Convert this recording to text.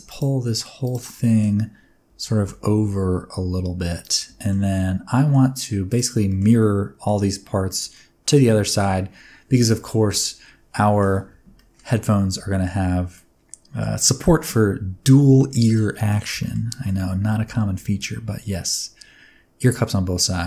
pull this whole thing sort of over a little bit. And then I want to basically mirror all these parts to the other side because of course our headphones are going to have support for dual ear action. I know, not a common feature, but yes, ear cups on both sides.